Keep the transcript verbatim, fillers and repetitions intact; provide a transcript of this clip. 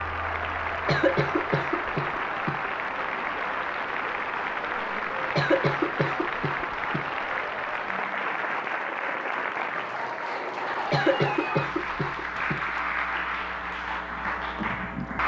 (no speech)